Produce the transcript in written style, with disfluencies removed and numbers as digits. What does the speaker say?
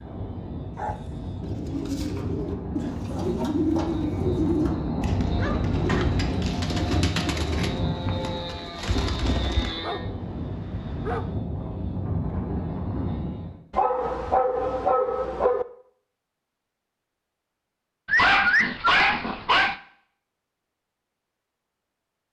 (no speech)